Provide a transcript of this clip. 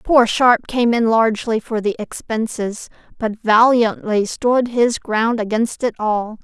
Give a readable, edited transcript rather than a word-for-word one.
Poor Sharp came in largely for the expenses, but valiantly stood his ground against it all.